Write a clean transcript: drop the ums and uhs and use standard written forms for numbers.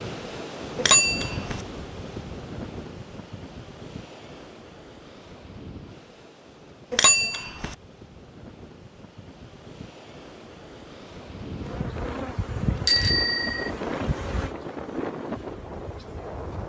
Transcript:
(no speech)